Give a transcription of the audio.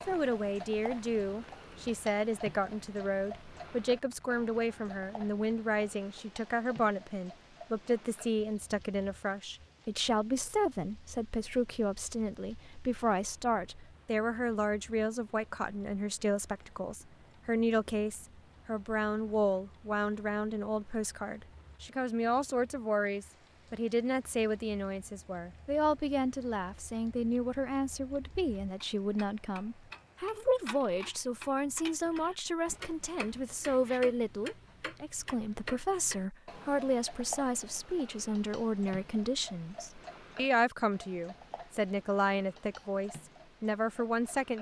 "Throw it away, dear, do," she said as they got into the road. But Jacob squirmed away from her, and the wind rising, she took out her bonnet pin, looked at the sea, and stuck it in afresh. "It shall be 7, said Petruchio obstinately, "before I start." There were her large reels of white cotton and her steel spectacles, her needle case, her brown wool wound round an old postcard. "She caused me all sorts of worries." But he did not say what the annoyances were. They all began to laugh, saying they knew what her answer would be and that she would not come. "Have we voyaged so far and seen so much to rest content with so very little?" exclaimed the professor, hardly as precise of speech as under ordinary conditions. "I've come to you," said Nikolai in a thick voice. Never for 1 second